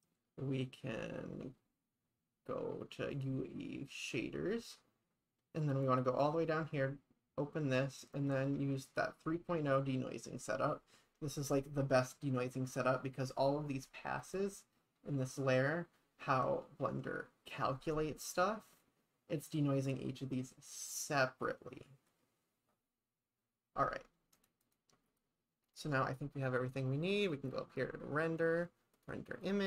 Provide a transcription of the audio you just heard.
we can go to UE shaders, and then we want to go all the way down here, open this, and then use that 3.0 denoising setup. This is like the best denoising setup because all of these passes in this layer, how Blender calculates stuff, it's denoising each of these separately. All right. So now I think we have everything we need. We can go up here to render image.